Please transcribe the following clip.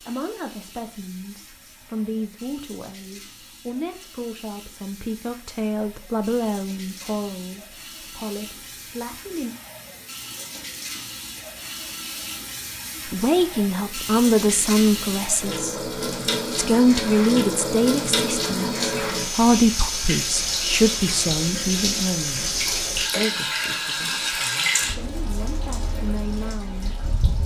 Among other specimens from these waterways, we next brought up some peacock-tailed labellarian coral, polyps flashing in. Waking up under the sun caresses, it's going to relieve its daily existence. Hardy poppies should be sown even earlier. August is the best time. One back to May mound.